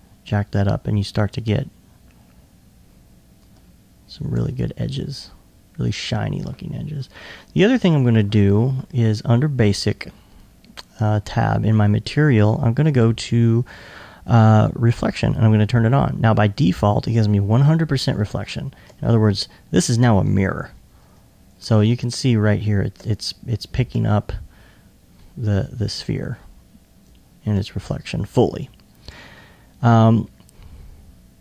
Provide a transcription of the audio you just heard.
jack that up and you start to get some really good edges, really shiny looking edges. The other thing I'm going to do is under Basic tab in my material, I'm going to go to reflection, and I'm going to turn it on. Now by default it gives me 100% reflection. In other words, this is now a mirror. So you can see right here it's picking up the sphere and its reflection fully.